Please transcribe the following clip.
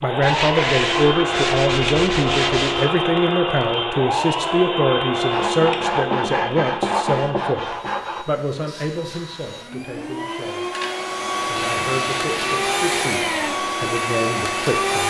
My grandfather gave orders to all his own people to do everything in their power to assist the authorities in the search that was at once set on foot, but was unable himself to take any charge. And I heard the footsteps retreat, and again the click